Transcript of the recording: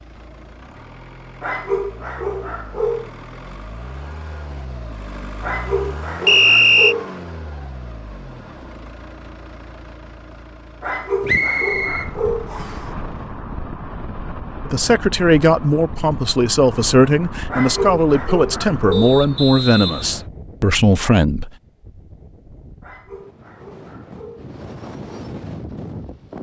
The secretary got more pompously self-asserting, and the scholarly poet's temper more and more venomous. Personal friend.